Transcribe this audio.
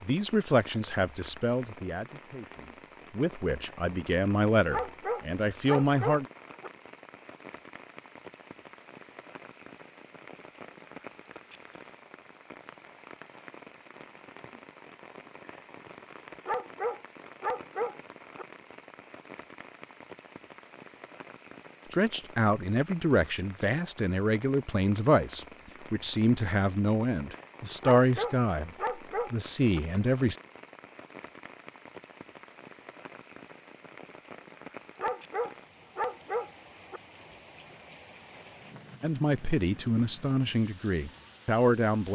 These reflections have dispelled the agitation with which I began my letter, and I feel my heart stretched out in every direction vast and irregular plains of ice, which seem to have no end. The starry sky, the sea, and every and my pity to an astonishing degree. Shower down